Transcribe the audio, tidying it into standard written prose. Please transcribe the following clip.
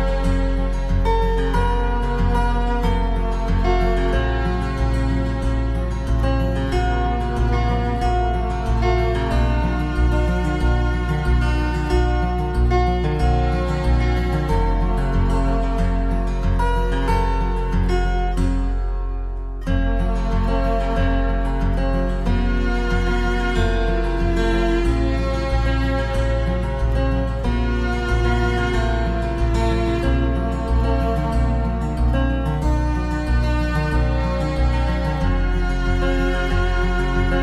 (no speech)